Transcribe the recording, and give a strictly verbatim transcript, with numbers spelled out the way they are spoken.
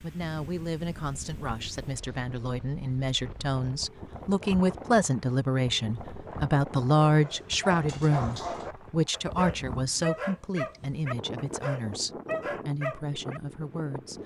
But now we live in a constant rush, said Mister van der Luyden in measured tones, looking with pleasant deliberation about the large, shrouded room, which to Archer was so complete an image of its owners, and impression of her words.